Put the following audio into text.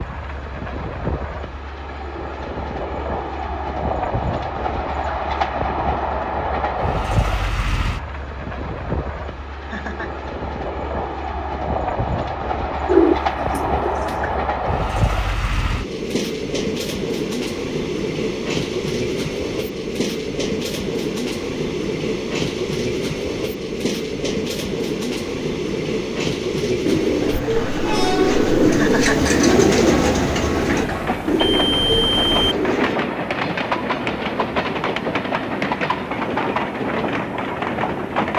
(no speech)